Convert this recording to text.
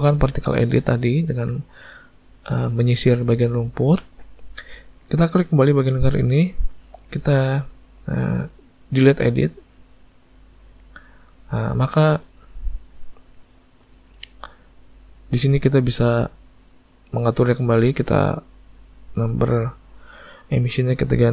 partikel edit tadi dengan menyisir bagian rumput. Kita klik kembali bagian lingkar ini, kita delete edit. Maka di sini kita bisa mengaturnya kembali, kita number emissionnya kita ganti